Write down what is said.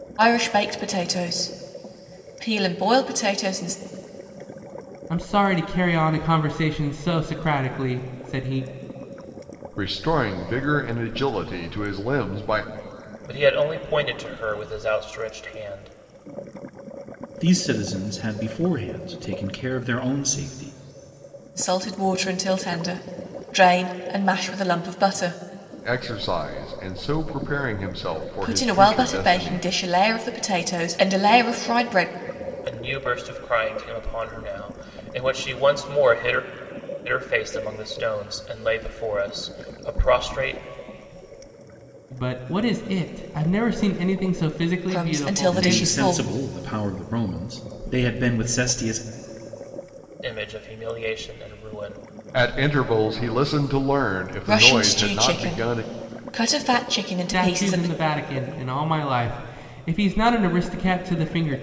Irish baked potatoes. Peel and boil potatoes and... I'm sorry to carry on a conversation so Socratically, said he, restoring vigor and agility to his limbs by... But he had only pointed to her with his outstretched hand. These citizens had beforehand taken care of their own safety. Salted water until tender, drain and mash with a lump of butter. Exercise, and so preparing himself for his future destiny. Put in a well-buttered baking dish a layer of the potatoes and a layer of fried bread. A new burst of crying came upon her now, in which she once more hid her face among the stones and lay before us, a prostrate... But what is it? I've never seen anything so physically beautiful. Until the dish is full. Sensible of the power of the Romans, they had been with Cestius... image of humiliation and ruin. At intervals he listened to learn if the Russian noise had not begun... Cut a fat chicken into pieces in the Vatican in all my life. If he's not an aristocrat to the finger...